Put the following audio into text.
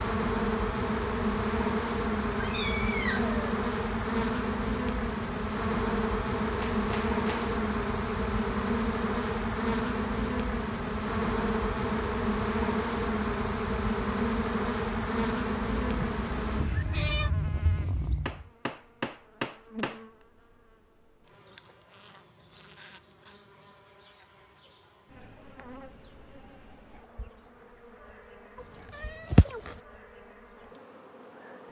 (no speech)